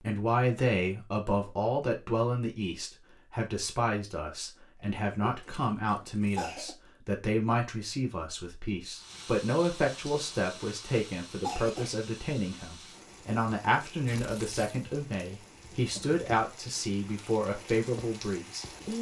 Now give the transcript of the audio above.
and why they, above all that dwell in the east, have despised us, and have not come out to meet us, that they might receive us with peace. But no effectual step was taken for the purpose of detaining him, and on the afternoon of the 2nd of May, he stood out to sea before a favorable breeze.